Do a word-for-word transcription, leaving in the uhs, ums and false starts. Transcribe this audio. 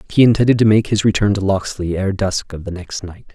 He intended to make his return to Locksley ere dusk of the next night.